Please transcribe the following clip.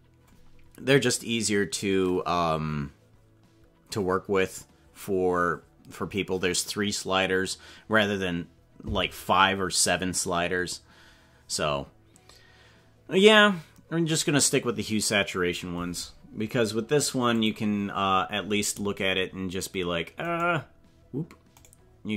they're just easier to work with for people. There's 3 sliders rather than like 5 or 7 sliders. So yeah, I'm just gonna stick with the hue saturation ones, because with this one you can at least look at it and just be like, whoop.